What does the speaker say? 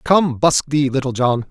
Come, busk thee, Little John.